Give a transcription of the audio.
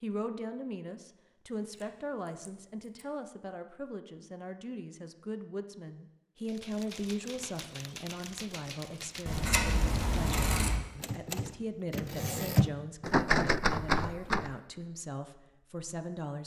He rode down to meet us, to inspect our license, and to tell us about our privileges and our duties as good woodsmen. He encountered the usual suffering, and on his arrival experienced pleasure. At least he admitted that St. John's clever and hired him out to himself for $7